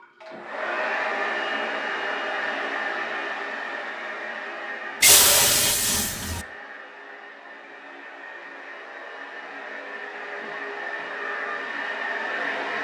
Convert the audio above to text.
(no speech)